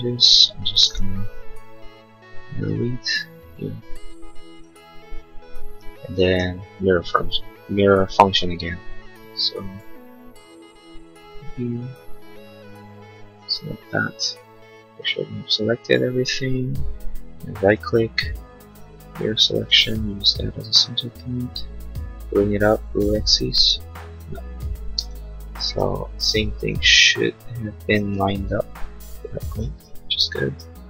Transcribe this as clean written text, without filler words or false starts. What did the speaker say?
this. I'm just gonna delete here. And then mirror function again. So here, select that. Make sure you've selected everything. And right click, mirror selection, use that as a center point. Bring it up, blue axis. No. So same thing should have been lined up at that point, which is good.